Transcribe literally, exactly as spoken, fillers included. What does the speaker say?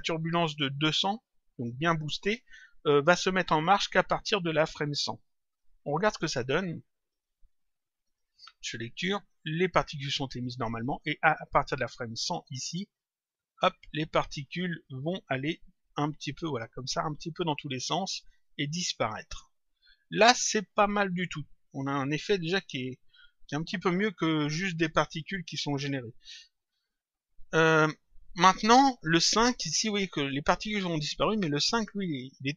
turbulence de deux cents, donc bien boostée, euh, va se mettre en marche qu'à partir de la frame cent. On regarde ce que ça donne. Je lecture, les particules sont émises normalement, et à partir de la frame cent ici, hop, les particules vont aller un petit peu, voilà, comme ça, un petit peu dans tous les sens, et disparaître. Là, c'est pas mal du tout. On a un effet déjà qui est, qui est un petit peu mieux que juste des particules qui sont générées. Euh, maintenant, le cinq, ici, vous voyez que les particules ont disparu, mais le cinq, lui, il est